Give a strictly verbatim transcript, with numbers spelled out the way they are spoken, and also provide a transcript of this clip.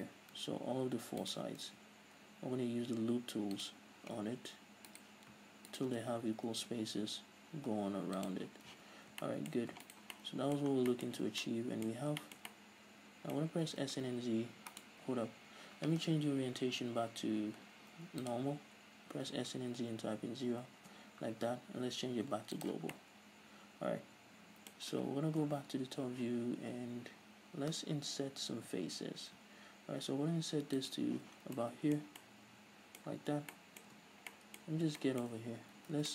So all of the four sides. I'm going to use the loop tools on it till they have equal spaces going around it. Alright, good. So that was what we're looking to achieve, and we have, I want to press S N N Z, hold up, let me change the orientation back to normal, press S N N Z and type in zero, like that, and let's change it back to global. Alright, so we're going to go back to the top view and let's insert some faces. Alright, so we're going to insert this to about here, like that, and just get over here. Let's